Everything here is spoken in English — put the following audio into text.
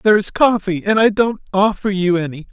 There's coffee, and I don't offer you any.